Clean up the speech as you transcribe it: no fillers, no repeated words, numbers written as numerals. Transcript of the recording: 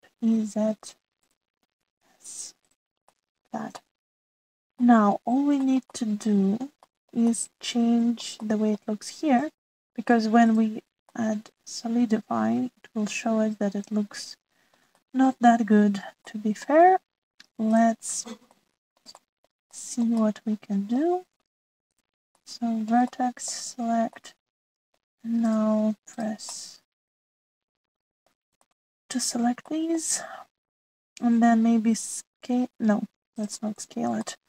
is that now all we need to do is change the way it looks here, because when we add solidify it will show us that it looks not that good, to be fair. Let's see what we can do. So vertex select, now press to select these, and then maybe scale, no, let's not scale it.